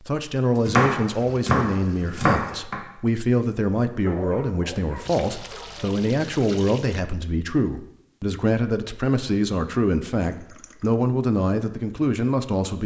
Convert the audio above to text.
Such generalizations always remain mere facts. We feel that there might be a world in which they were false, though in the actual world they happen to be true. It is granted that its premises are true in fact. No one will deny that the conclusion must also be